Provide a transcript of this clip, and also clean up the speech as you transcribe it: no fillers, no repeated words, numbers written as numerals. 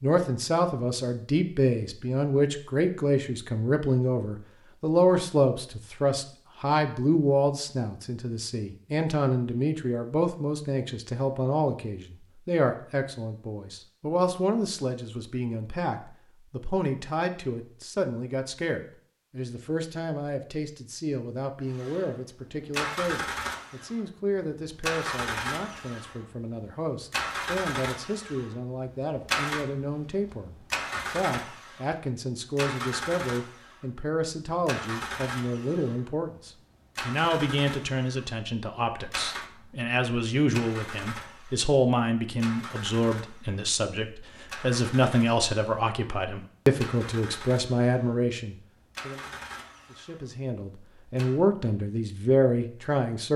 North and south of us are deep bays, beyond which great glaciers come rippling over the lower slopes to thrust high blue-walled snouts into the sea. Anton and Dmitri are both most anxious to help on all occasions. They are excellent boys. But whilst one of the sledges was being unpacked, the pony tied to it suddenly got scared. It is the first time I have tasted seal without being aware of its particular flavor. It seems clear that this parasite is not transferred from another host, and that its history is unlike that of any other known tapeworm. In fact, Atkinson scores a discovery in parasitology of no little importance. He now began to turn his attention to optics, and as was usual with him, his whole mind became absorbed in this subject, as if nothing else had ever occupied him. Difficult to express my admiration for the ship is handled and worked under these very trying circumstances.